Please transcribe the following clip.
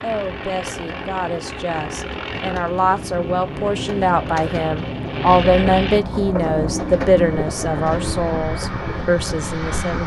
Oh, Bessie, God is just, and our lots are well portioned out by him, although none but he knows the bitterness of our souls. Verses in the